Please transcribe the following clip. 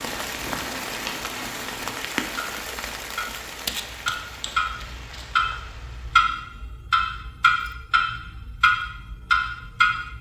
(no speech)